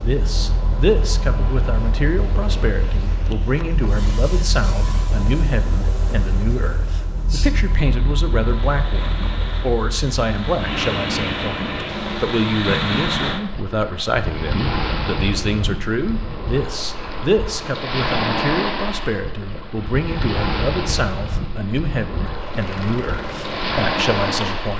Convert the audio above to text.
This, coupled with our material prosperity, will bring into our beloved South a new heaven and a new earth. The picture painted was a rather black one, or since I am black, shall I say white? But will you let me assume, without reciting them, that these things are true? This, coupled with our material prosperity, will bring into our beloved South a new heaven and a new earth. Shall I say white?